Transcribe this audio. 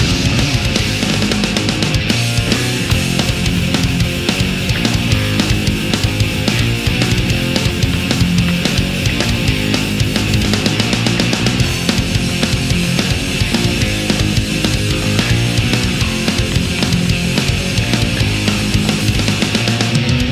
(no speech)